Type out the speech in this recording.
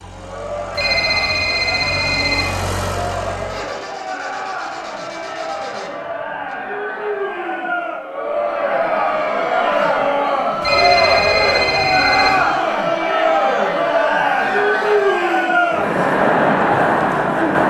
(no speech)